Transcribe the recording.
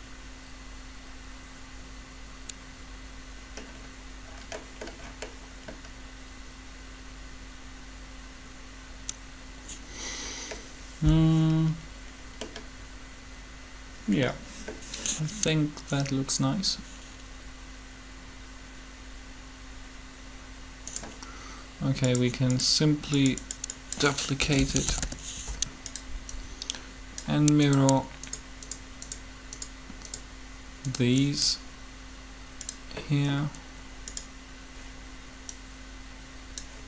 Yeah, I think that looks nice. Okay, we can simply duplicate it and mirror these here.